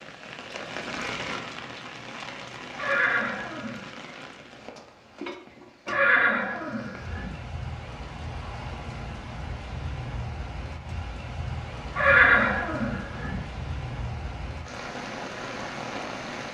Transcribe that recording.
(no speech)